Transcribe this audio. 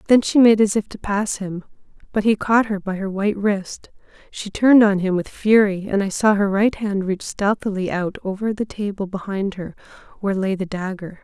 Then she made as if to pass him, but he caught her by her white wrist. She turned on him with fury, and I saw her right hand reach stealthily out over the table behind her, where lay the dagger.